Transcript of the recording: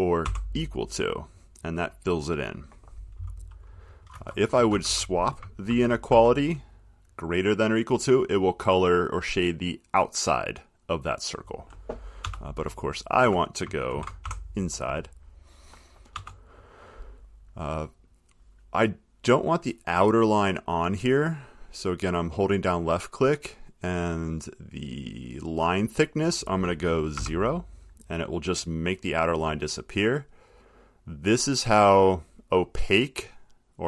or equal to, and that fills it in. If I would swap the inequality greater than or equal to, it will color or shade the outside of that circle. But of course, I want to go inside. I don't want the outer line on here. So again, I'm holding down left click, and the line thickness, I'm going to go 0, and it will just make the outer line disappear. This is how opaque